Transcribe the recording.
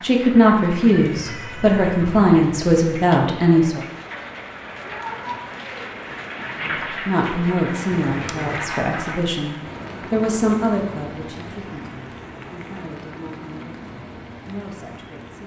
She could not refuse, but her compliance was without any sort. Not promote similar clubs for exhibition. There was some other club which he frequented, and Harry did not know. No such great secret.